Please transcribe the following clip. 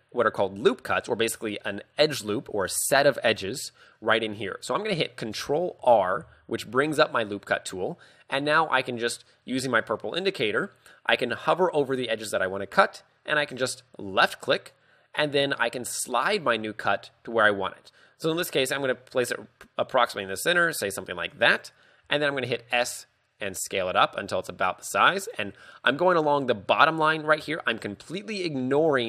what are called loop cuts, or basically an edge loop or a set of edges right in here. So I'm going to hit Control R, which brings up my loop cut tool. And now I can just, using my purple indicator, I can hover over the edges that I want to cut, and I can just left click, and then I can slide my new cut to where I want it. So in this case, I'm going to place it approximately in the center, say something like that, and then I'm going to hit S and scale it up until it's about the size. And I'm going along the bottom line right here. I'm completely ignoring